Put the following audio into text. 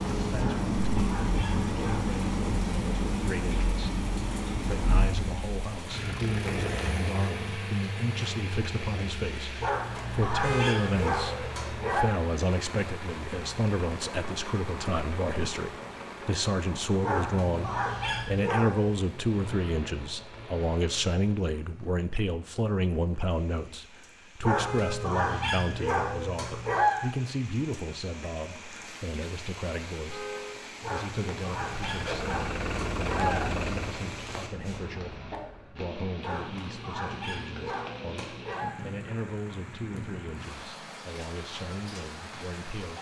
Great entrance. But eyes of the whole house, including those of Darwin, being anxiously fixed upon his face. For terrible events fell as unexpectedly as thunderbolts at this critical time of our history. The sergeant's sword was drawn, and at intervals of 2 or 3 inches along its shining blade were impaled fluttering 1-pound notes to express the lavish bounty that was offered. "We can see beautiful," said Bob in an aristocratic voice, as he took a delicate piece of the magnificent pocket handkerchief brought home from the East for such occasions, and at intervals of 2 or 3 inches along its shining blade were impaled